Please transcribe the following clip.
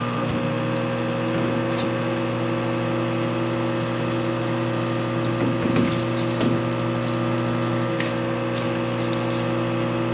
(no speech)